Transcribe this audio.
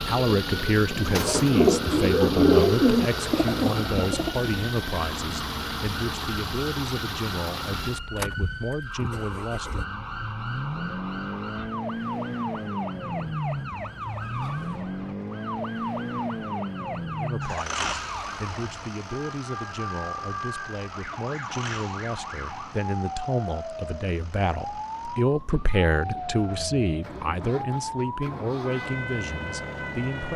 Alaric appears to have seized the favorable moment to execute one of those party enterprises in which the abilities of a general are displayed with more genuine luster. Than in the tumult of a day of battle. Ill prepared to receive, either in sleeping or waking visions, the impression